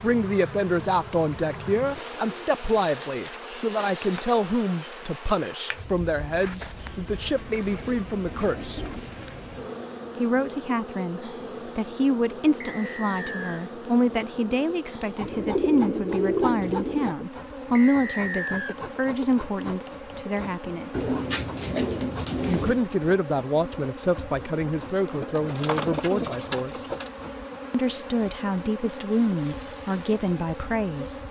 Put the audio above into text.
bring the offenders aft on deck here, and step lively, so that I can tell whom to punish from their heads, that the ship may be freed from the curse." He wrote to Catherine that he would instantly fly to her, only that he daily expected his attendance would be required in town, on military business of urgent importance to their happiness. "You couldn't get rid of that watchman except by cutting his throat or throwing him overboard by force." Understood how deepest wounds are given by praise.